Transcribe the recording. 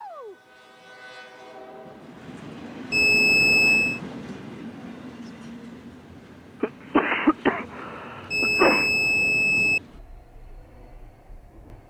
(no speech)